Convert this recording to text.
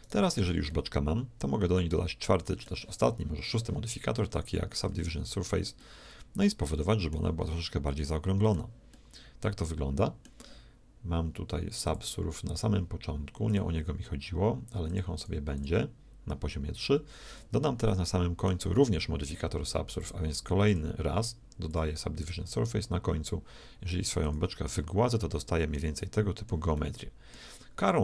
Teraz, jeżeli już beczkę mam, to mogę do niej dodać czwarty, czy też ostatni, może szósty modyfikator, taki jak Subdivision Surface, no i spowodować, żeby ona była troszeczkę bardziej zaokrąglona. Tak to wygląda. Mam tutaj subsurf na samym początku, nie o niego mi chodziło, ale niech on sobie będzie na poziomie 3. Dodam teraz na samym końcu również modyfikator subsurf, a więc kolejny raz dodaję Subdivision Surface na końcu. Jeżeli swoją beczkę wygładzę, to dostaję mniej więcej tego typu geometrię. Karą